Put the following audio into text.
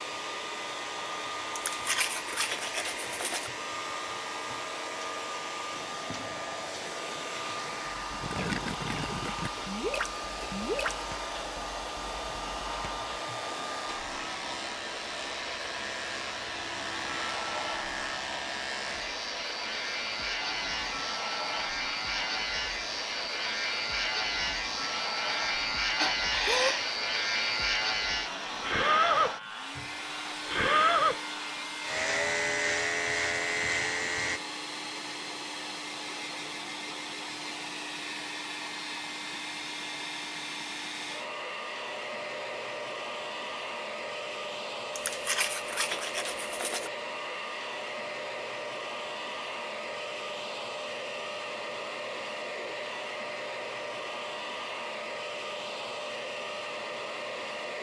(no speech)